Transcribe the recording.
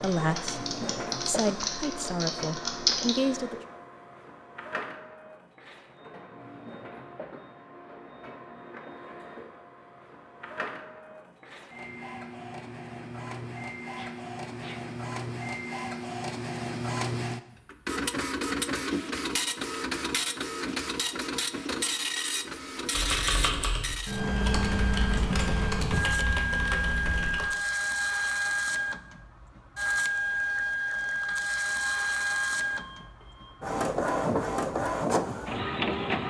Alas, he sighed quite sorrowful, and gazed at the